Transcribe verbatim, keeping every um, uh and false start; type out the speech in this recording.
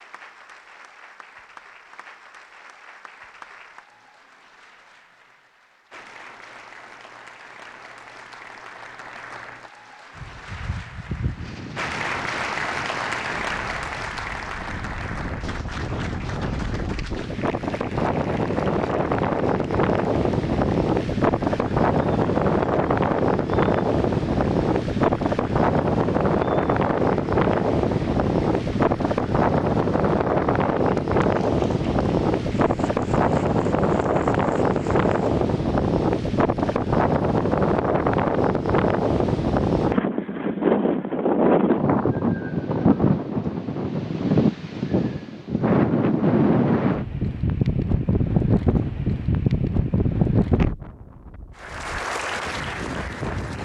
(no speech)